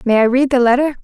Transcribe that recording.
May I read the letter?